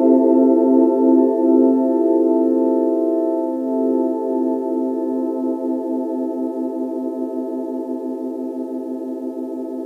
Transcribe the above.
(no speech)